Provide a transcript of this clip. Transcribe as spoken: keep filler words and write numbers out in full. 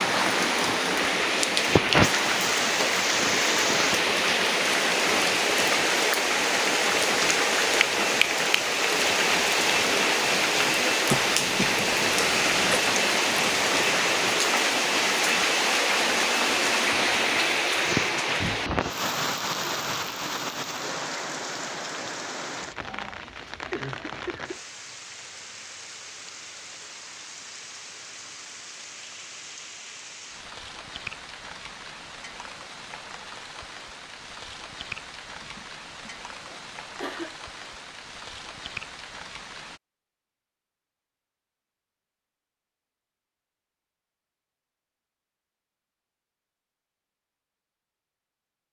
(no speech)